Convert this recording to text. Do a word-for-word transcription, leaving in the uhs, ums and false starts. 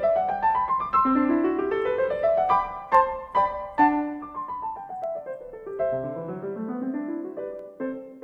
(no speech)